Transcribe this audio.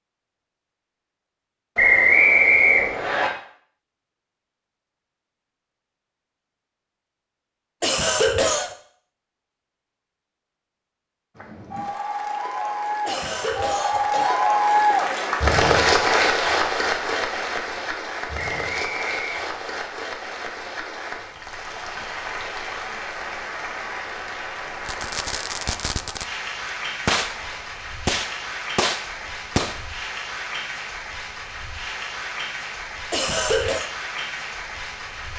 (no speech)